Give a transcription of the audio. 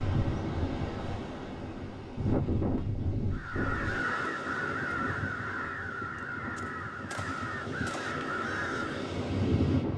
(no speech)